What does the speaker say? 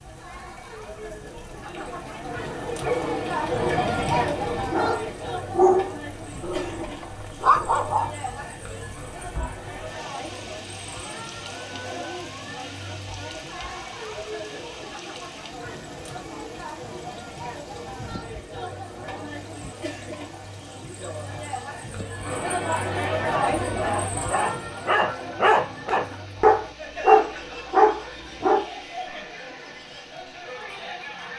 (no speech)